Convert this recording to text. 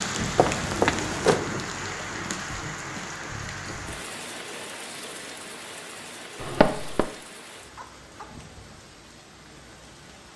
(no speech)